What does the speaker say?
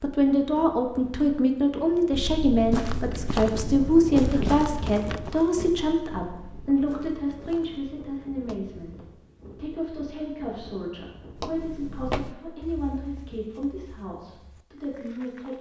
But when the door opened to admit not only the Shaggy Man, but Scraps, the Woozy and the Glass Cat, Dorothy jumped up and looked at her strange visitors in amazement. "Take off those handcuffs, soldier, or it is impossible for anyone to escape from this house." To that Little Cat